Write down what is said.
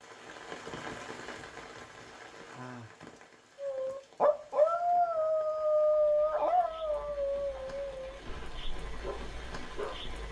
(no speech)